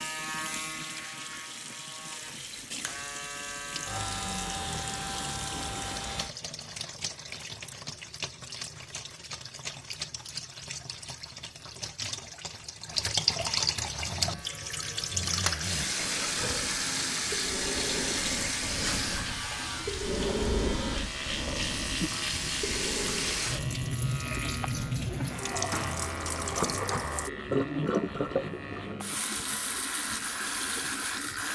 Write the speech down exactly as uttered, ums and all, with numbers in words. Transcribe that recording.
(no speech)